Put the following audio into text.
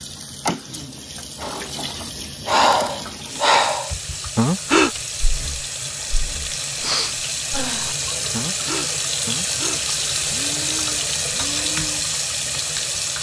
(no speech)